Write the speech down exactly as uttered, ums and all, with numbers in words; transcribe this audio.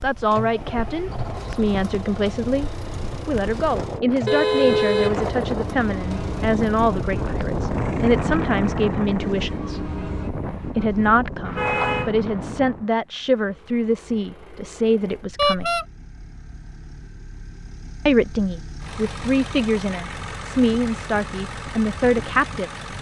"That's all right, Captain," Smee answered complacently. We let her go. In his dark nature there was a touch of the feminine, as in all the great pirates, and it sometimes gave him intuitions. It had not come, but it had sent that shiver through the sea to say that it was coming. Pirate dinghy, with three figures in her, Smee and Starkey, and the third a captive,